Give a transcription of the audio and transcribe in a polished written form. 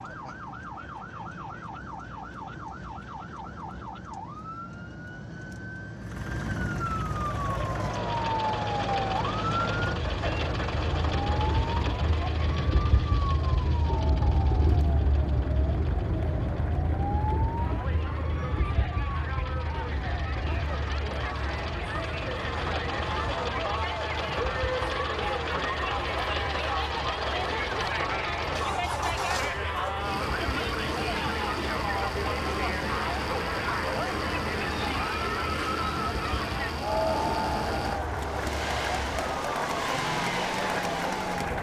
(no speech)